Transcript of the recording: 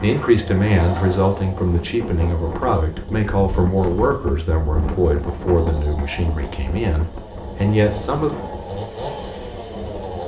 The increased demand resulting from the cheapening of a product may call for more workers than were employed before the new machinery came in, and yet some of